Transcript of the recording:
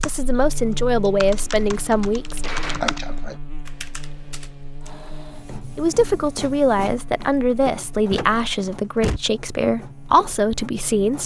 This is the most enjoyable way of spending some weeks. It was difficult to realize that under this lay the ashes of the great Shakespeare. Also to be seen